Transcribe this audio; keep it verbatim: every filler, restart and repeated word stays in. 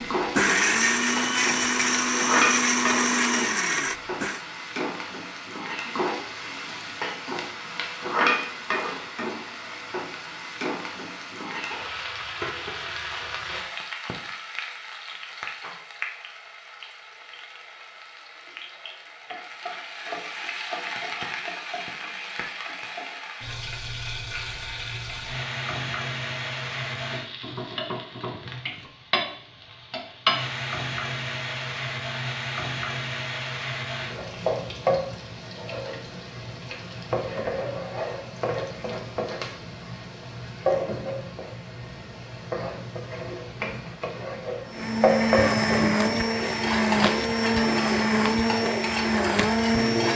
(no speech)